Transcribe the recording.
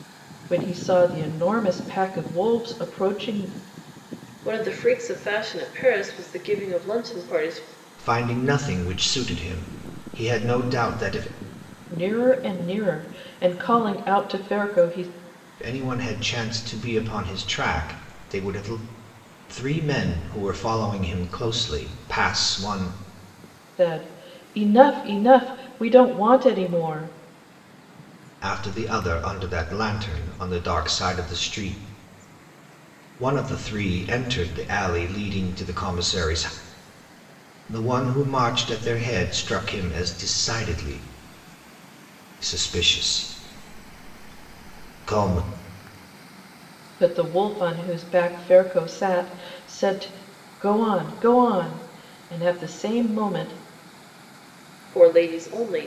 When he saw the enormous pack of wolves approaching... One of the freaks of fashion at Paris was the giving of luncheon parties. Finding nothing which suited him, he had no doubt that if... Nearer and nearer, and calling out to Ferko, if anyone had chanced to be upon his track, they would have... 3 men who were following him closely pass one... said, "Enough, enough, we don't want any more." After the other under that lantern on the dark side of the street. One of the 3 entered the alley leading to the commissary's house. The one who marched at their head struck him as decidedly suspicious. "Come." But the wolf on whose back Ferko sat said, go on, and at the same moment, "For ladies only."